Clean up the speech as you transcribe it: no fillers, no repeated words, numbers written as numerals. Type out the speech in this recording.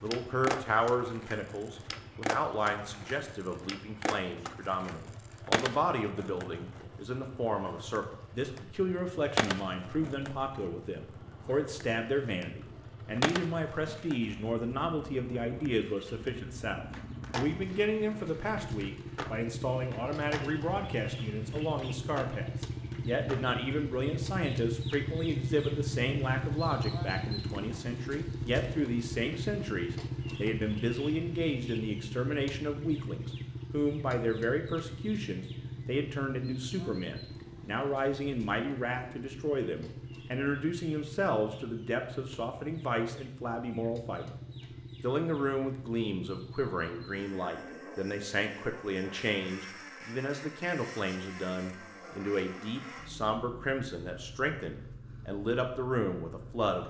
little curved towers and pinnacles with outlines suggestive of leaping flames predominate, while the body of the building is in the form of a circle. This peculiar reflection of mine proved unpopular with them, for it stabbed their vanity, and neither my prestige nor the novelty of the ideas was sufficient salve. We've been getting them for the past week by installing automatic rebroadcast units along the scar paths. Yet did not even brilliant scientists frequently exhibit the same lack of logic back in the 20th century? Yet through these same centuries, they had been busily engaged in the extermination of weaklings, whom, by their very persecutions, they had turned into supermen, now rising in mighty wrath to destroy them, and introducing themselves to the depths of softening vice and flabby moral fiber, filling the room with gleams of quivering green light. Then they sank quickly and changed, even as the candle flames had done, into a deep, somber crimson that strengthened and lit up the room with a flood of